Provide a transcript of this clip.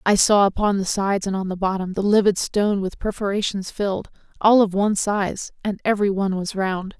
I saw upon the sides and on the bottom the livid stone with perforations filled, all of one size, and every one was round.